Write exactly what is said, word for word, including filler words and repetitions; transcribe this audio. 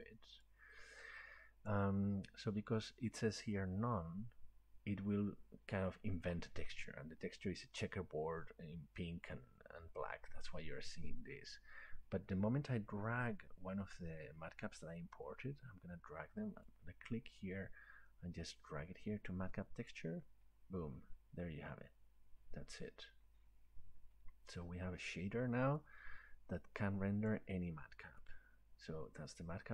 bits. Um, so because it says here none, it will kind of invent a texture, and the texture is a checkerboard in pink and, and black. That's why you're seeing this. But the moment I drag one of the matcaps that I imported, I'm gonna drag them, I'm gonna click here and just drag it here to matcap texture. Boom, there you have it. That's it. So we have a shader now that can render any matcap. So that's the matcap